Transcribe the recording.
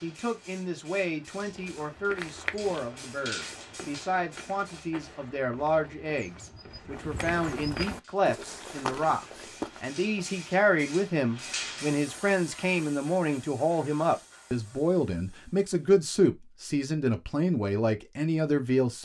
he took in this way 20 or 30 score of the birds, besides quantities of their large eggs, which were found in deep clefts in the rock. And these he carried with him when his friends came in the morning to haul him up. Is boiled in makes a good soup, seasoned in a plain way like any other veal soup.